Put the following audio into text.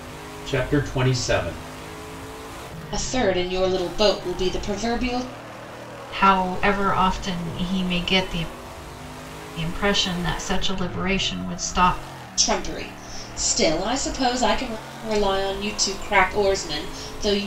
Chapter 27. A third in your little boat will be the proverbial... However often he may get the impression that such a liberation would stop... trumpery. Still, I suppose I can rely on you two crack oarsmen, though you